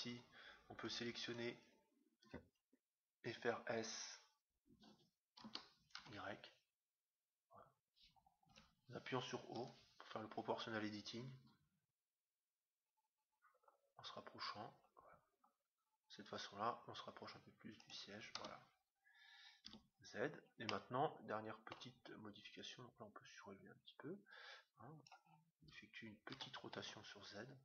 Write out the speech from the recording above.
Ici, on peut sélectionner et faire S, Y. Voilà. En appuyant sur O pour faire le proportional editing. En se rapprochant. Voilà. De cette façon-là, on se rapproche un peu plus du siège. Voilà. Z. Et maintenant, dernière petite modification. Donc là, on peut surélever un petit peu. Hein. On effectue une petite rotation sur Z.